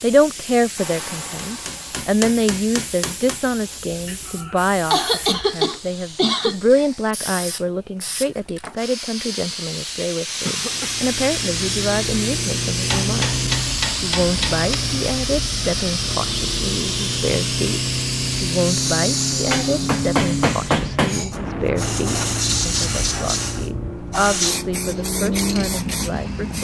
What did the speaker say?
They don't care for their contempt, and then they use their dishonest gains to buy off the contempt they have bought. His brilliant black eyes were looking straight at the excited country gentleman with grey whiskers, and apparently he derived amusement from his remarks. "You won't bite," he added, stepping cautiously with his bare feet. "You won't bite," he added, stepping cautiously with his bare feet. Obviously, for the first time in his life,